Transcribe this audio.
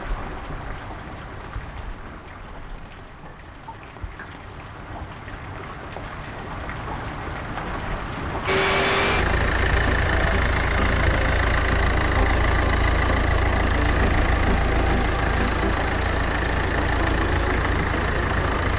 (no speech)